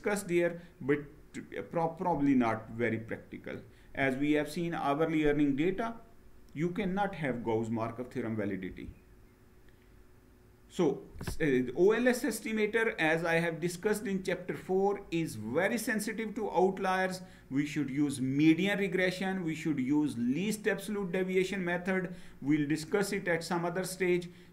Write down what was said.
discussed there, but probably not very practical. As we have seen hourly earning data, you cannot have Gauss-Markov theorem validity. So OLS estimator, as I have discussed in chapter 4, is very sensitive to outliers. We should use median regression. We should use least absolute deviation method. We'll discuss it at some other stage.